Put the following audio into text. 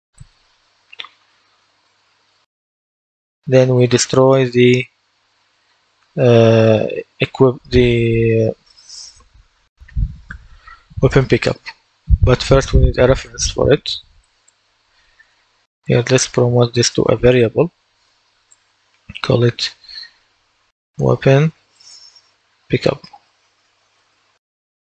Then we destroy the weapon pickup, but first we need a reference for it. Here, let's promote this to a variable. Call it weapon pickup.